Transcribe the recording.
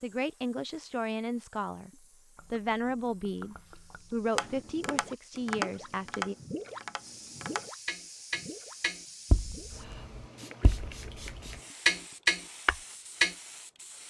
the great English historian and scholar, the Venerable Bede, who wrote 50 or 60 years after the